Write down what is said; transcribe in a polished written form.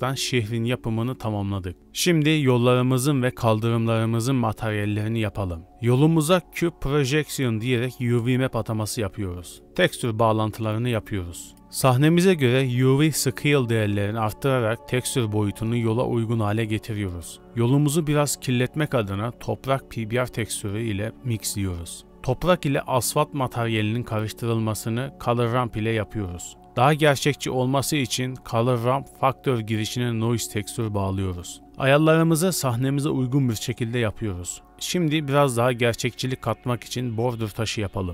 olaraktan şehrin yapımını tamamladık. Şimdi yollarımızın ve kaldırımlarımızın materyallerini yapalım. Yolumuza Cube Projection diyerek UV Map ataması yapıyoruz. Tekstür bağlantılarını yapıyoruz. Sahnemize göre UV Scale değerlerini arttırarak tekstür boyutunu yola uygun hale getiriyoruz. Yolumuzu biraz kirletmek adına toprak PBR tekstürü ile mixliyoruz. Toprak ile asfalt materyalinin karıştırılmasını Color Ramp ile yapıyoruz. Daha gerçekçi olması için Color Ramp faktör girişine Noise tekstür bağlıyoruz. Ayarlarımızı sahnemize uygun bir şekilde yapıyoruz. Şimdi biraz daha gerçekçilik katmak için border taşı yapalım.